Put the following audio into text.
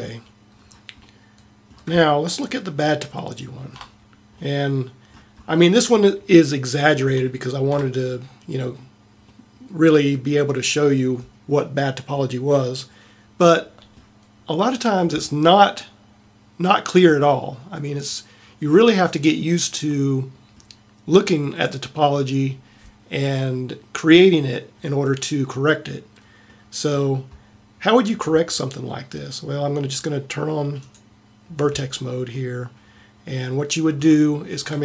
Okay. Now let's look at the bad topology one. And I mean, this one is exaggerated because I wanted to, you know, really be able to show you what bad topology was. But a lot of times it's not clear at all. I mean, you really have to get used to looking at the topology and creating it in order to correct it. So how would you correct something like this? Well, I'm just going to turn on vertex mode here, and what you would do is come